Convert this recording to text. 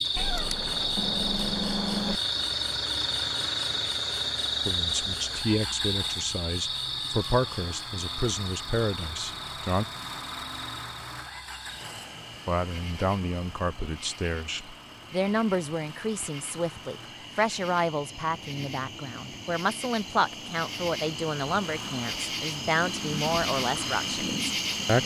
which TX would exercise for Parkhurst as a prisoner's paradise. John? Clattering down the uncarpeted stairs. Their numbers were increasing swiftly, fresh arrivals packing the background. Where muscle and pluck count for what they do in the lumber camps, there's bound to be more or less Russians. Back